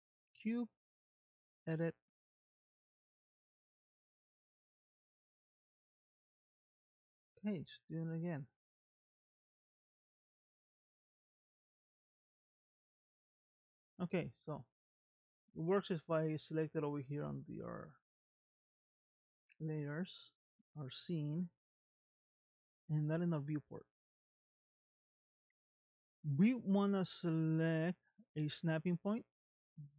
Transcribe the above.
cube, edit, paste, do it again. Okay, so it works if I select it over here on our layers, our scene, and not in our viewport. We want to select a snapping point